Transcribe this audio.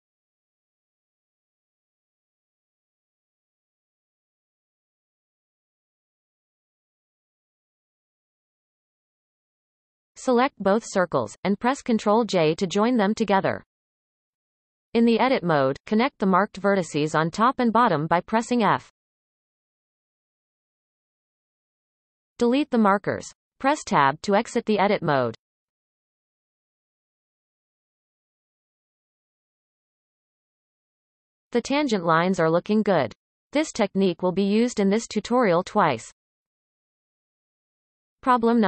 Select both circles, and press Ctrl-J to join them together. In the edit mode, connect the marked vertices on top and bottom by pressing F. Delete the markers. Press Tab to exit the edit mode. The tangent lines are looking good. This technique will be used in this tutorial twice. Problem number